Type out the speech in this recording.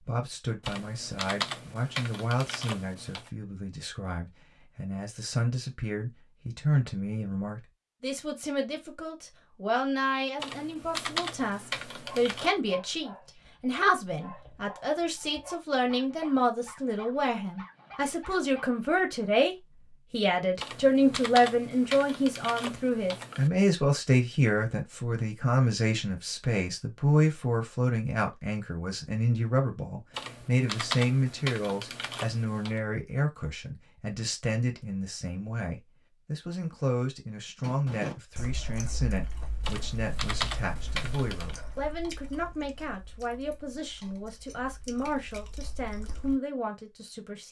Bob stood by my side, watching the wild scene I'd so feebly described, and as the sun disappeared, he turned to me and remarked, "This would seem a difficult, well-nigh an impossible task, but it can be achieved, and has been, at other seats of learning than modest little Wareham. I suppose you're converted, eh?" he added, turning to Levin and drawing his arm through his. I may as well state here that for the economization of space, the buoy for floating out anchor was an India rubber ball made of the same materials as an ordinary air cushion and distended in the same way. This was enclosed in a strong net of 3-strand sinnet, which net was attached to the buoy rope. Levin could not make out why the opposition was to ask the marshal to stand whom they wanted to supersede.